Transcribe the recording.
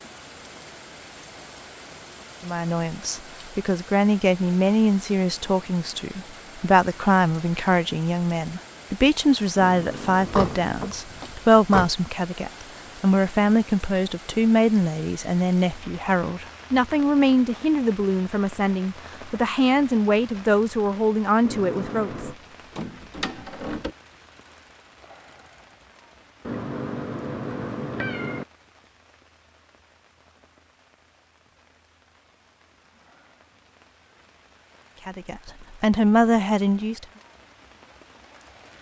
my annoyance, because Granny gave me many and serious talkings to about the crime of encouraging young men. The Beechams resided at 5 Bob Downs, 12 miles from Caddagat, and were a family composed of 2 maiden ladies and their nephew Harold. Nothing remained to hinder the balloon from ascending, but the hands and weight of those who were holding on to it with ropes. Caddagat, and her mother had induced her